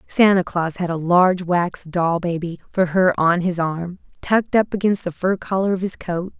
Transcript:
Santa Claus had a large wax doll baby for her on his arm, tucked up against the fur collar of his coat.